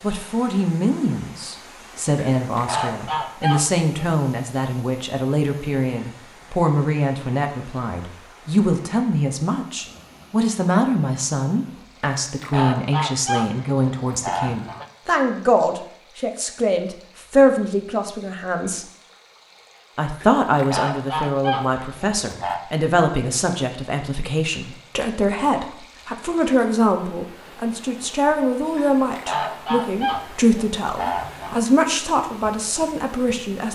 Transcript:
"But 40 millions, said Anne of Austria, in the same tone as that in which, at a later period, poor Marie Antoinette replied, "You will tell me as much." "What is the matter, my son?" asked the queen anxiously and going towards the king. "Thank God!" she exclaimed, fervently clasping her hands. "I thought I was under the ferule of my professor and developing a subject of amplification." Jerked their head, had followed her example, and stood staring with all their might, looking, truth to tell, as much startled by the sudden apparition as